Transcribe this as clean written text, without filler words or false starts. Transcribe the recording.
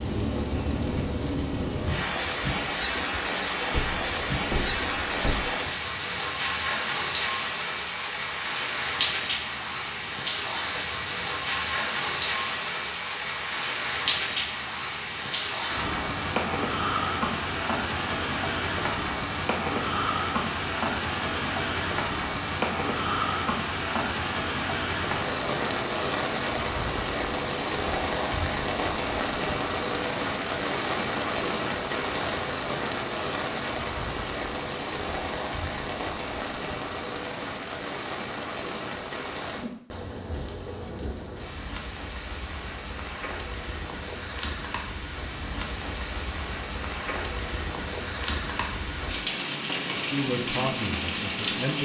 He was talking, but the